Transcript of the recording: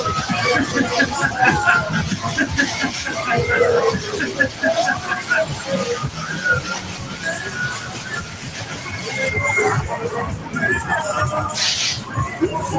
(no speech)